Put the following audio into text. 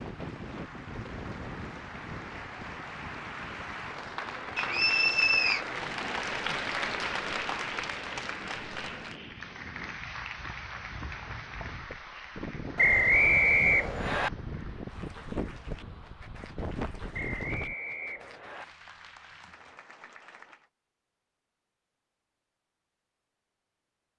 (no speech)